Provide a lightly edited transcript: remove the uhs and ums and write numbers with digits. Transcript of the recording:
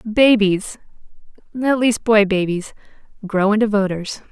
Babies, at least boy babies, grow into voters.